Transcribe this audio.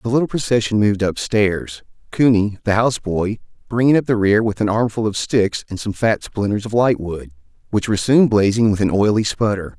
The little procession moved upstairs, Cooney, the houseboy, bringing up the rear with an armful of sticks and some fat splinters of lightwood, which were soon blazing with an oily sputter.